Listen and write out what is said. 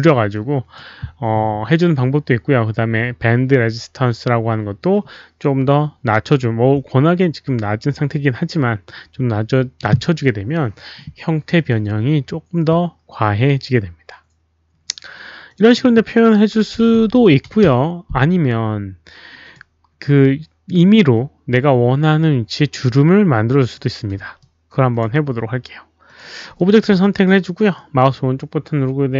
줄여가지고 해주는 방법도 있고요. 그 다음에 밴드 레지스턴스라고 하는 것도 좀 더 낮춰주면, 뭐 워낙에 지금 낮은 상태이긴 하지만 좀 낮춰주게 되면 형태 변형이 조금 더 과해지게 됩니다. 이런 식으로 표현해 줄 수도 있고요. 아니면 그 임의로 내가 원하는 위치에 주름을 만들 수도 있습니다. 그걸 한번 해보도록 할게요. 오브젝트를 선택을 해주고요. 마우스 오른쪽 버튼 누르고